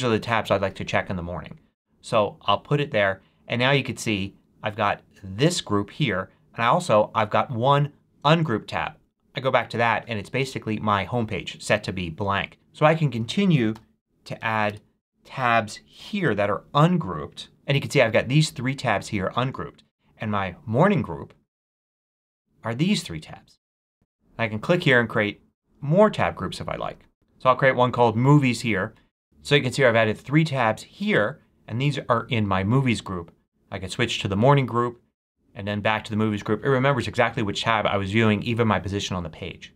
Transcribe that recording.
are the tabs I'd like to check in the morning. So I'll put it there and now you can see I've got this group here and I've got one ungrouped tab. I go back to that and it's basically my home page set to be blank. So I can continue to add tabs here that are ungrouped and you can see I've got these 3 tabs here ungrouped. And my morning group are these 3 tabs. I can click here and create more tab groups if I like. So I'll create one called Movies here. So you can see I've added 3 tabs here and these are in my Movies group. I can switch to the morning group and then back to the Movies group. It remembers exactly which tab I was viewing, even my position on the page.